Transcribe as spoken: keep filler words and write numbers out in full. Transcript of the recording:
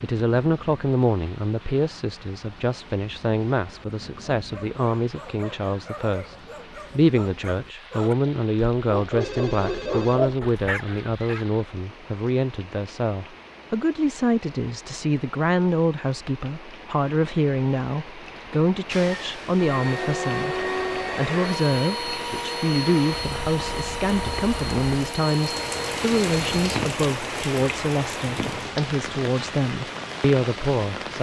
It is eleven o'clock in the morning, and the Pious sisters have just finished saying Mass for the success of the armies of King Charles the First. Leaving the church, a woman and a young girl dressed in black, the one as a widow and the other as an orphan, have re-entered their cell. A goodly sight it is to see the grand old housekeeper, harder of hearing now, going to church on the arm of her son, and to observe, which few do, for the house is scant of company in these times, the relations of both towards Sir Leicester and his towards them. We are the poor,